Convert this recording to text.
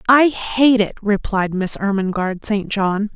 "I hate it," replied Miss Ermengarde St. John.